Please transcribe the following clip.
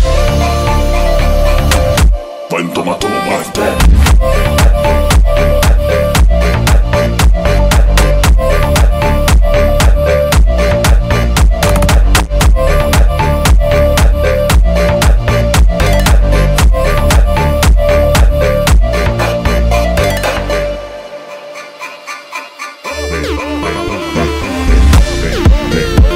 Toma,